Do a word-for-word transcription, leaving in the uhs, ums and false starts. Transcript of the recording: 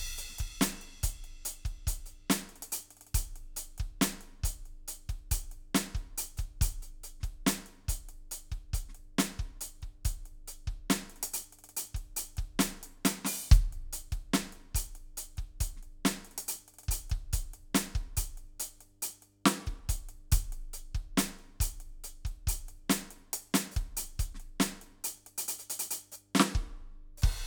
(no speech)